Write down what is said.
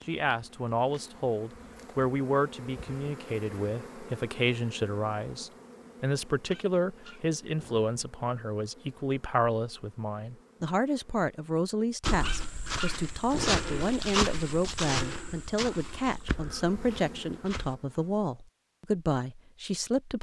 She asked, when all was told, where we were to be communicated with if occasion should arise. In this particular, his influence upon her was equally powerless with mine. The hardest part of Rosalie's task was to toss out the one end of the rope ladder until it would catch on some projection on top of the wall. Goodbye. She slipped